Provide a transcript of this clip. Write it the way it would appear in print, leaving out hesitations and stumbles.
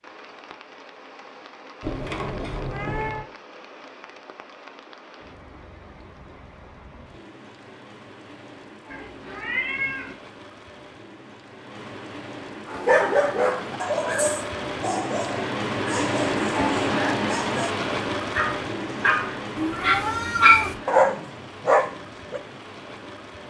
(no speech)